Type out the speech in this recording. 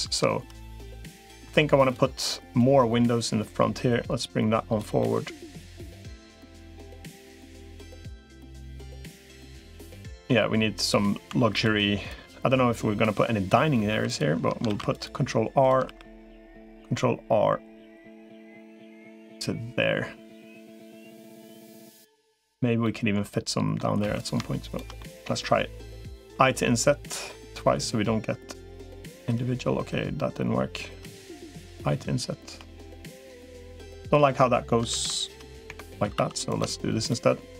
So I think I want to put more windows in the front here. Let's bring that one forward. Yeah, we need some luxury. I don't know if we're going to put any dining areas here, but we'll put Control R to there. Maybe we can even fit some down there at some point, but let's try it. I to inset twice so we don't get individual. Okay, that didn't work. I to inset. Don't like how that goes like that, so let's do this instead.